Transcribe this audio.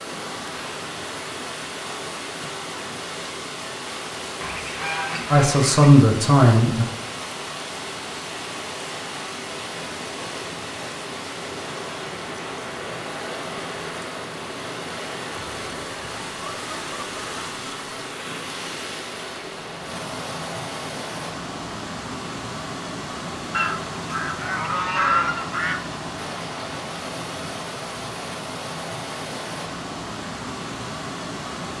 Also Sondertime.